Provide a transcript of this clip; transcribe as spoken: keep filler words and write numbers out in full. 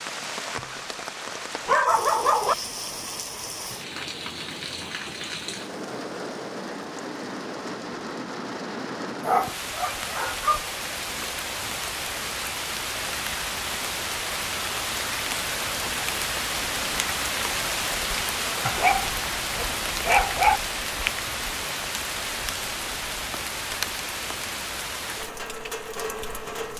(no speech)